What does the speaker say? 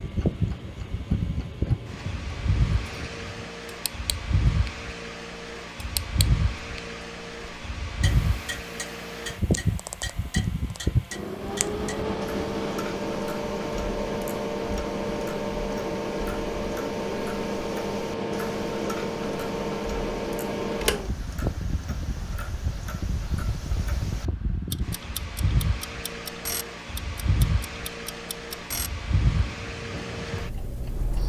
(no speech)